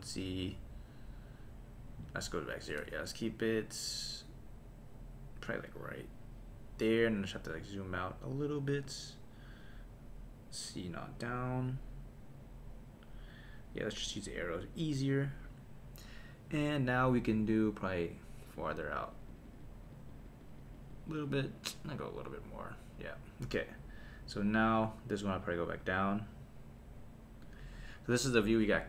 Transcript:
Let's see. Let's go back 0. Yeah, let's keep it probably like right there, and just have to like zoom out a little bit. Let's see, not down. Yeah, let's just use the arrows, easier. And now we can do probably farther out a little bit. I'll go a little bit more. Yeah. Okay. So now this one I'll probably go back down. So this is the view we got